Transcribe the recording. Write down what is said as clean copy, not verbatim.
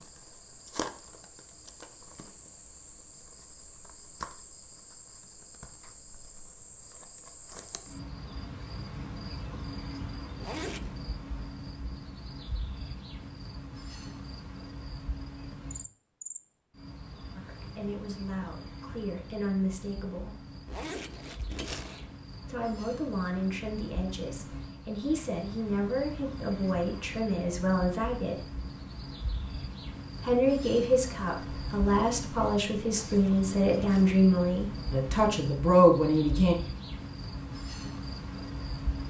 And it was loud, clear, and unmistakable. So I mowed the lawn and trimmed the edges, and he said he never had a boy trim it as well as I did. Henry gave his cup a last polish with his spoon and set it down dreamily. The touch of the brogue when he became...